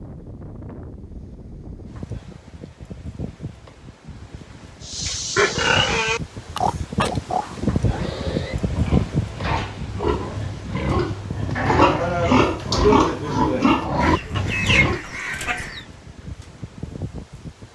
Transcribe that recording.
(no speech)